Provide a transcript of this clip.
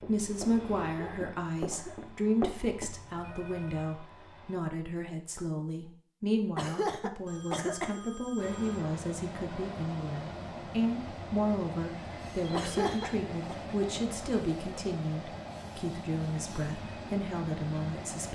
Mrs. Maguire, her eyes dream-fixed out the window, nodded her head slowly. Meanwhile, the boy was as comfortable where he was as he could be anywhere. And, moreover, there were certain treatment which should still be continued. Keith drew in his breath and held it a moment suspended.